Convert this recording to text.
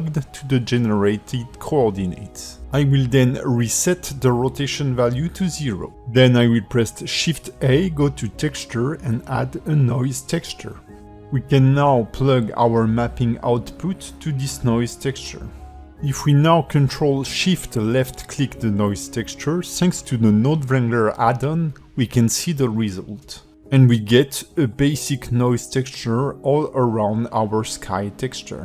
to the generated coordinates. I will then reset the rotation value to 0. Then I will press Shift A, go to Texture and add a noise texture. We can now plug our mapping output to this noise texture. If we now Ctrl Shift left click the noise texture, thanks to the Node Wrangler add-on, we can see the result. And we get a basic noise texture all around our sky texture.